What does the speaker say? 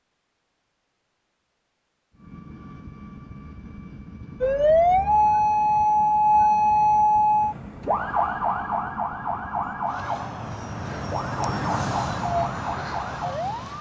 (no speech)